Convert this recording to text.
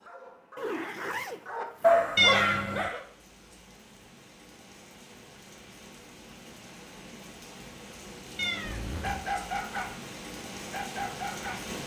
(no speech)